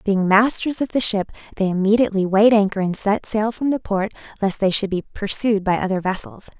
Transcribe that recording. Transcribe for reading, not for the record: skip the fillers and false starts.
Being masters of the ship, they immediately weighed anchor and set sail from the port, lest they should be pursued by other vessels.